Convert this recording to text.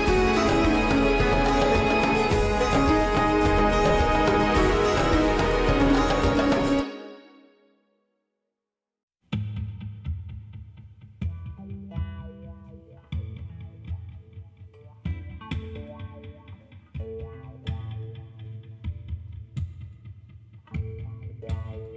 (no speech)